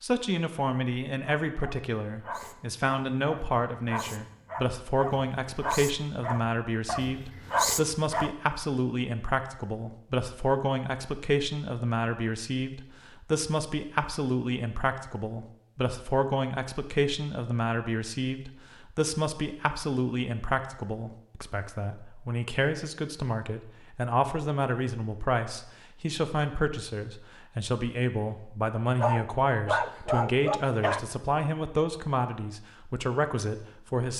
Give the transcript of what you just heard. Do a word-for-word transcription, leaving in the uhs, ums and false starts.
Such a uniformity in every particular is found in no part of nature, but if the foregoing explication of the matter be received, this must be absolutely impracticable. But if the foregoing explication of the matter be received, this must be absolutely impracticable. But if the foregoing explication of the matter be received, this must be absolutely impracticable. Expects that, when he carries his goods to market, and offers them at a reasonable price, he shall find purchasers, and shall be able, by the money he acquires, to engage others to supply him with those commodities which are requisite for his